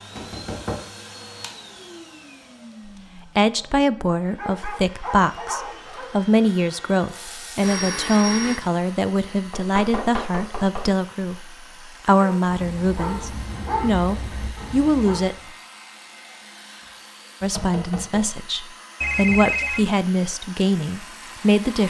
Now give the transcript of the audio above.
edged by a border of thick box, of many years' growth, and of a tone and color that would have delighted the heart of Delacroix, our modern Rubens. No, you will lose it. Correspondence message, and what he had missed gaining, made the difference